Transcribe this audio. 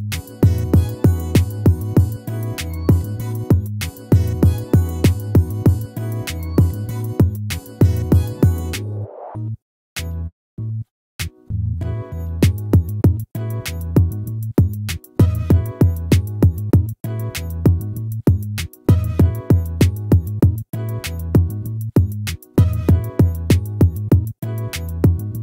(no speech)